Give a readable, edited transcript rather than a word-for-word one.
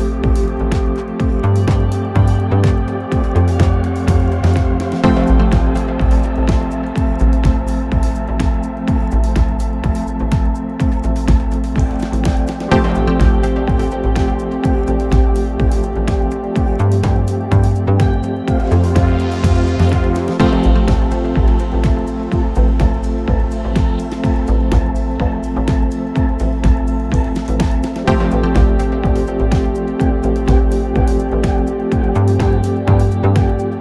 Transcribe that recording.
(no speech)